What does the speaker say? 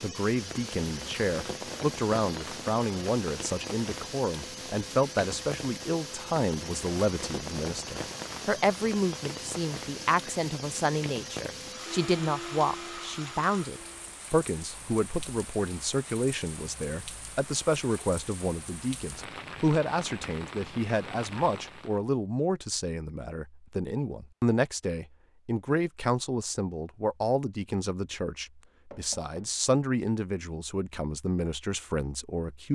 The grave deacon in the chair looked around with frowning wonder at such indecorum, and felt that especially ill-timed was the levity of the minister. Her every movement seemed the accent of a sunny nature. She did not walk, she bounded. Perkins, who had put the report in circulation, was there, at the special request of one of the deacons, who had ascertained that he had as much or a little more to say in the matter than in one. On the next day, in grave council assembled were all the deacons of the church, besides sundry individuals who had come as the minister's friends or accusers.